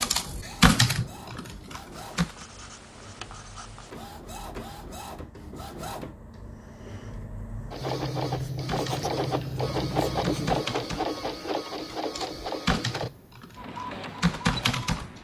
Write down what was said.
(no speech)